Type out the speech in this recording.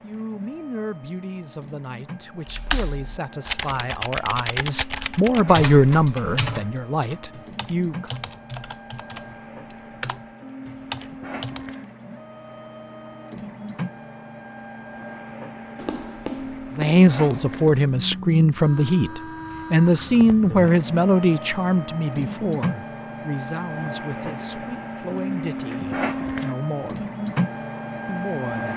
You meaner beauties of the night, which clearly satisfy our eyes more by your number than your light, you The hazels afford him a screen from the heat, and the scene where his melody charmed me before resounds with his sweet flowing ditty no more than